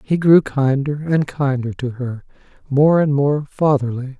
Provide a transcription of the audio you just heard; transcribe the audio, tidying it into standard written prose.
He grew kinder and kinder to her, more and more fatherly.